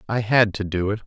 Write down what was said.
I had to do it.